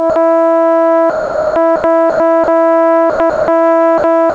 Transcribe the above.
(no speech)